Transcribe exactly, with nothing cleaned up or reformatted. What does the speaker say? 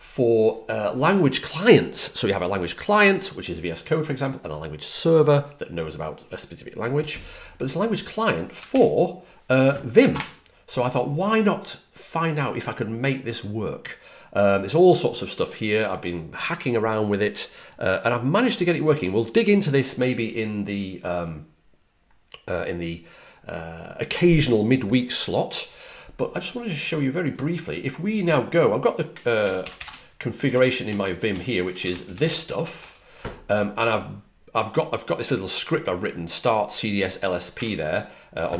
For uh, language clients, so you have a language client, which is V S Code, for example, and a language server that knows about a specific language. But there's a language client for uh, Vim. So I thought, why not find out if I could make this work? Um, there's all sorts of stuff here. I've been hacking around with it, uh, and I've managed to get it working. We'll dig into this maybe in the um, uh, in the uh, occasional midweek slot. But I just wanted to show you very briefly. If we now go, I've got the uh, configuration in my Vim here, which is this stuff, um, and I've I've got I've got this little script I've written, start C D S L S P there uh, on